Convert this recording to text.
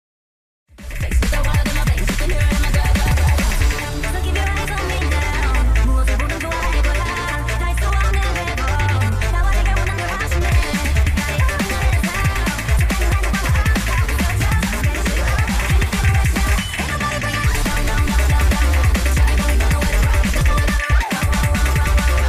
(no speech)